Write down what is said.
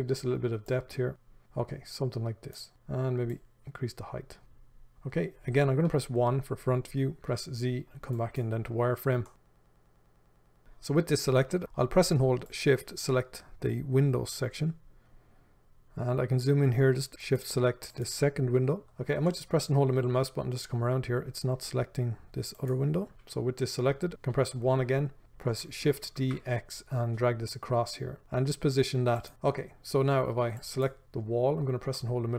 Give this a little bit of depth here. Okay, something like this. And maybe increase the height. Okay, again, I'm going to press 1 for front view, press Z, and come back in then to wireframe. So with this selected, I'll press and hold Shift, select the Windows section. And I can zoom in here, just Shift select this second window. Okay, I might just press and hold the middle mouse button just to come around here. It's not selecting this other window. So with this selected, I can press 1 again, press Shift D, X, and drag this across here. And just position that. Okay, so now if I select the wall, I'm going to press and hold the middle